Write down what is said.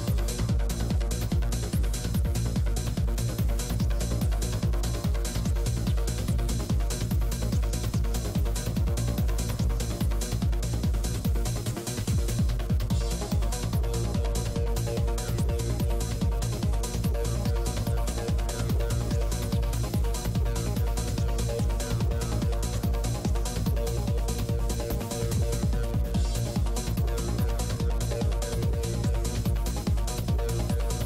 (no speech)